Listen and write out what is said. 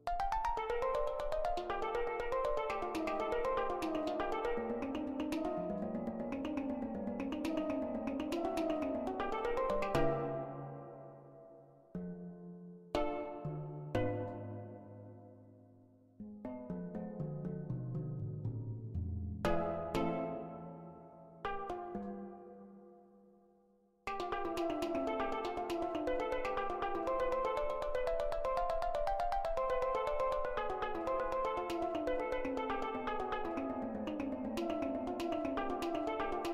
(no speech)